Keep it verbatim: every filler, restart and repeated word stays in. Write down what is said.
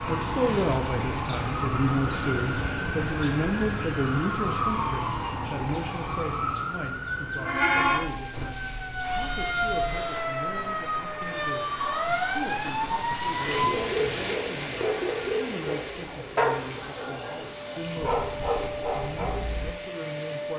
We're so well by this time to remove soon that the remembrance of the mutual sentiment that emotional crisis might be brought to a grave. Also, fear of having to marry the acting of the fear of being possibly very the most different from the